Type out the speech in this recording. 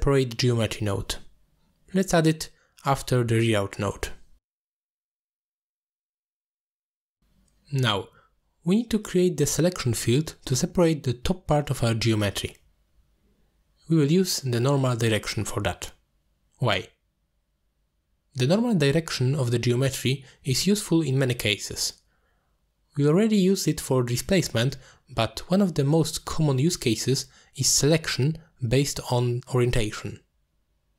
Parade Geometry node. Let's add it after the Reroute node. Now, we need to create the selection field to separate the top part of our geometry. We will use the normal direction for that. Why? The normal direction of the geometry is useful in many cases. We already use it for displacement, but one of the most common use cases is selection based on orientation.